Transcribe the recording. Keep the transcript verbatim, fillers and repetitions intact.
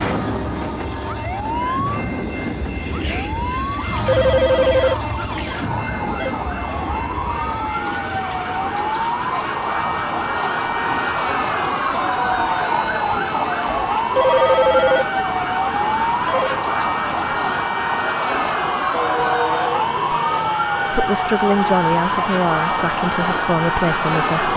Put the struggling Johnny out of her arms back into his former place on the dresser.